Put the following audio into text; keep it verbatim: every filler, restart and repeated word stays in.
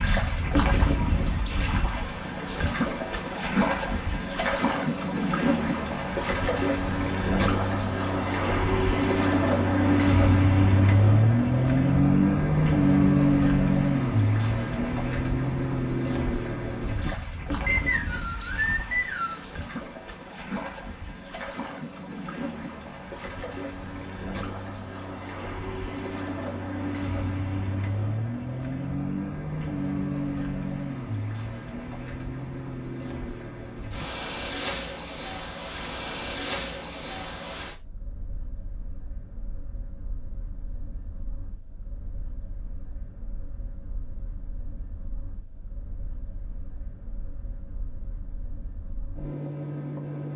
(no speech)